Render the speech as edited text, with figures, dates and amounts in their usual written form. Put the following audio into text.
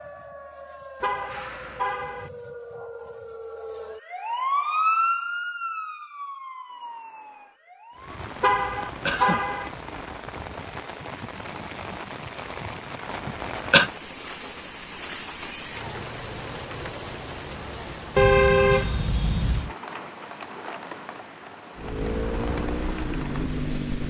(no speech)